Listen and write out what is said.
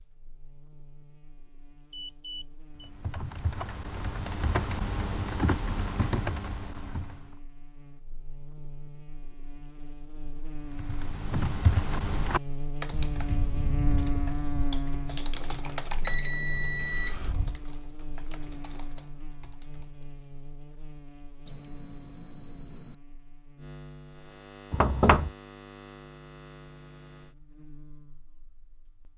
(no speech)